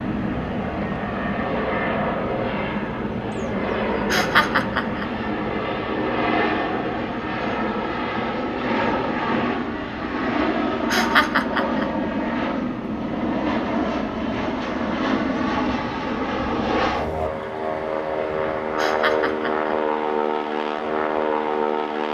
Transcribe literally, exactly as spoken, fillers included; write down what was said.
(no speech)